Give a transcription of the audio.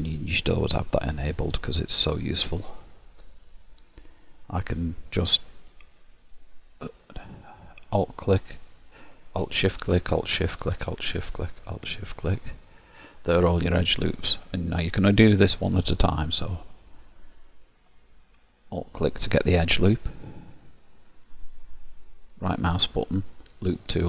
You should always have that enabled because it's so useful. I can just alt click, alt shift click, alt shift click, alt shift click, alt shift click. They're all your edge loops, and now you can do this one at a time. So alt click to get the edge loop, right mouse button, loop tool.